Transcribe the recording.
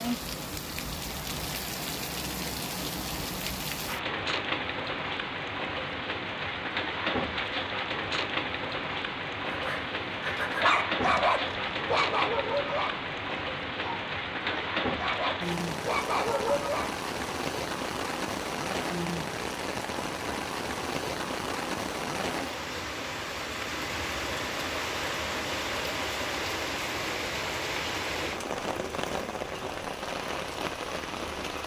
(no speech)